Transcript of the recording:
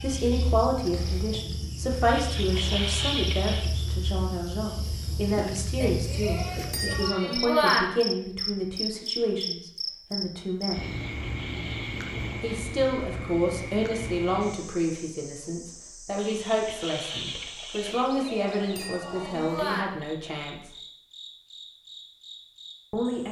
This inequality of conditions sufficed to ensure some advantage to Jean Valjean in that mysterious duel which was on the point of beginning between the two situations and the two men. He still, of course, earnestly longed to prove his innocence, though his hopes lessened, for as long as the evidence was withheld, he had no chance. All the